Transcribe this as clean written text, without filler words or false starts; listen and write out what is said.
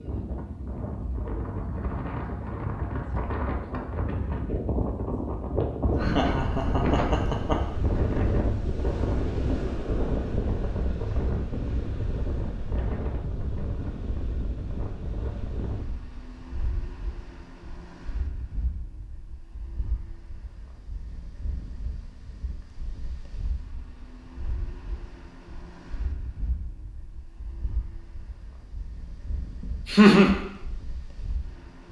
(no speech)